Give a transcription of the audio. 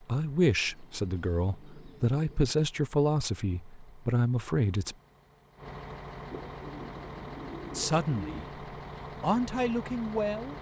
"I wish," said the girl, "that I possessed your philosophy, but I'm afraid it's—" Suddenly, "Aren't I looking well?"